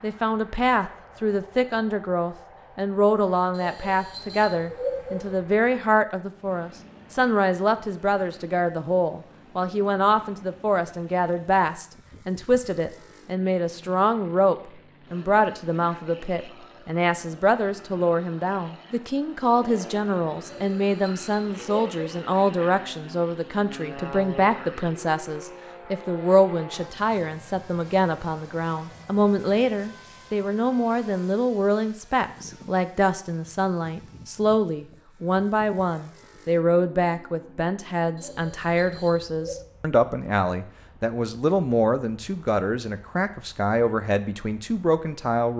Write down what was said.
They found a path through the thick undergrowth, and rode along that path together into the very heart of the forest. Sunrise left his brothers to guard the hole, while he went off into the forest and gathered bast, and twisted it, and made a strong rope, and brought it to the mouth of the pit, and asked his brothers to lower him down. The king called his generals, and made them send soldiers in all directions over the country to bring back the princesses, if the whirlwind should tire and set them again upon the ground. A moment later they were no more than little whirling specks, like dust in the sunlight. Slowly, one by one, they rode back with bent heads on tired horses. Turned up an alley that was little more than 2 gutters and a crack of sky overhead between 2 broken tile